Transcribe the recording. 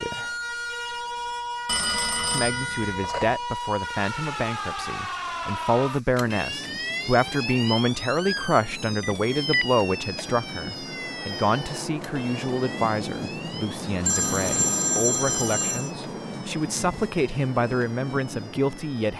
magnitude of his debt before the phantom of bankruptcy, and followed the Baroness, who after being momentarily crushed under the weight of the blow which had struck her, had gone to seek her usual advisor, Lucien Debray. Old recollections, she would supplicate him by the remembrance of guilty yet